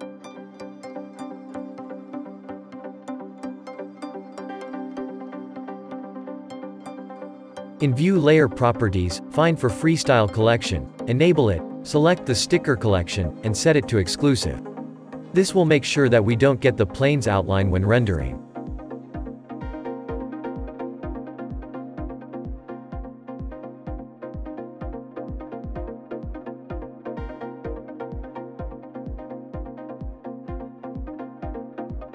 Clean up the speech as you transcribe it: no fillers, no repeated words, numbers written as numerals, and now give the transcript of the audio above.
In View Layer Properties, find for Freestyle Collection, enable it, select the Sticker Collection, and set it to Exclusive. This will make sure that we don't get the planes outline when rendering.